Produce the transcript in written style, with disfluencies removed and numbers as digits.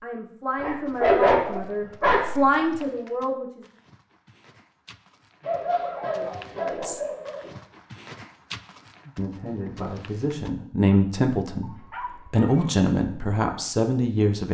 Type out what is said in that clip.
I am flying for my life, Mother. Flying to the world which is attended by a physician named Templeton, an old gentleman, perhaps 70 years of